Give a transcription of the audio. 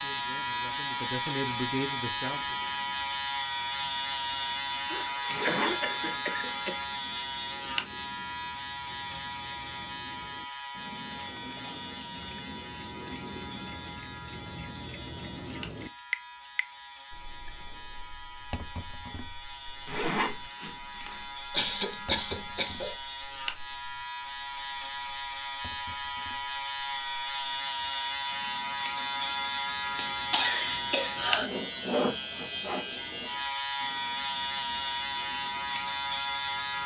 With the decimated brigades of the South.